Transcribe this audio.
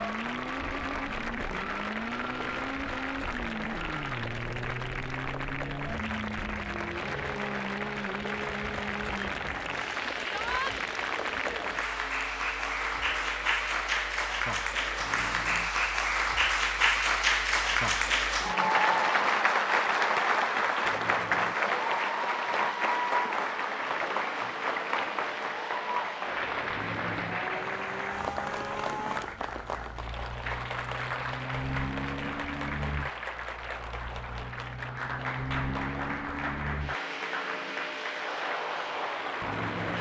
(no speech)